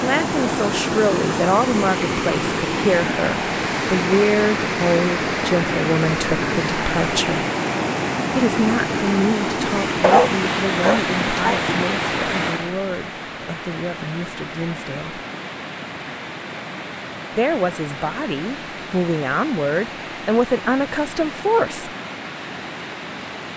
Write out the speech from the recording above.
laughing so shrilly that all the marketplace could hear her, the weird old gentlewoman took her departure. "It is not for me to talk lightly of the learned and pious minister of the word of the Reverend Mr. Dimmesdale. There was his body, moving onward, and with an unaccustomed force.